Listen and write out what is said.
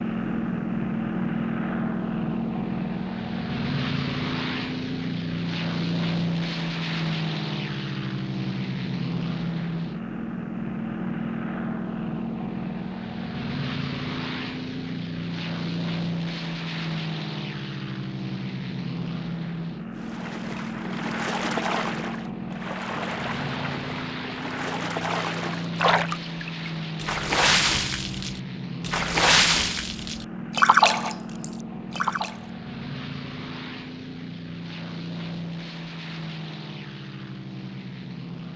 (no speech)